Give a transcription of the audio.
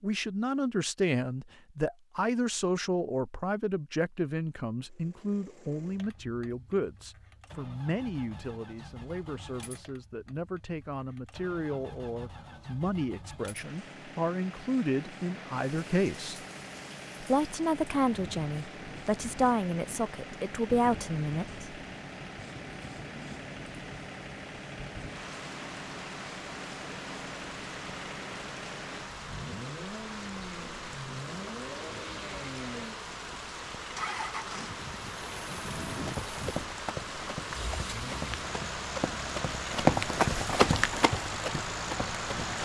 We should not understand that either social or private objective incomes include only material goods. For many utilities and labor services that never take on a material or money expression are included in either case. Light another candle, Jenny. That is dying in its socket. It will be out in a minute.